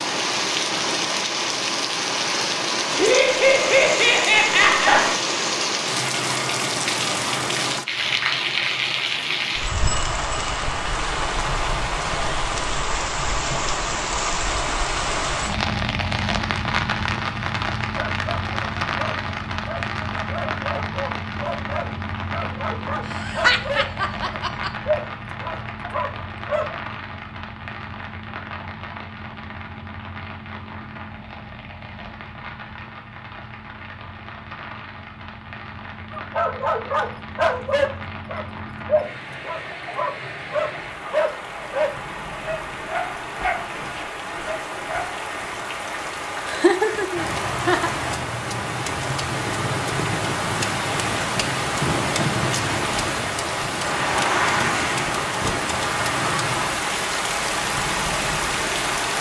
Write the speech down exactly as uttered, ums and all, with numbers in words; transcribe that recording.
(no speech)